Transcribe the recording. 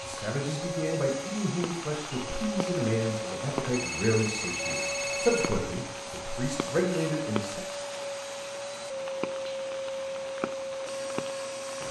Savages began by eating human flesh to appease a demand for an appetite rarely satiated. Subsequently, the priests regulated insect